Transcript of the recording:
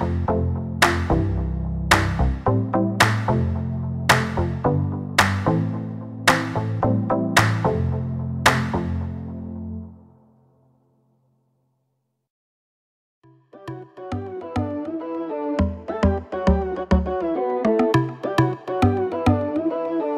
(no speech)